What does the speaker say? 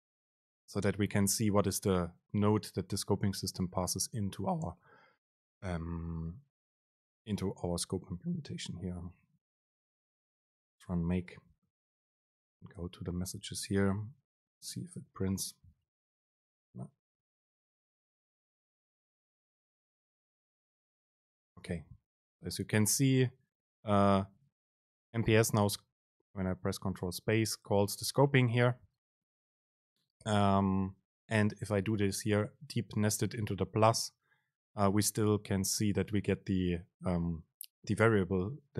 so that we can see what is the node that the scoping system passes into our scope implementation here. Let's run make. Go to the messages here, see if it prints. No. Okay, as you can see, MPS now, when I press Control Space, calls the scoping here. And if I do this here, deep nested into the plus, we still can see that we get the variable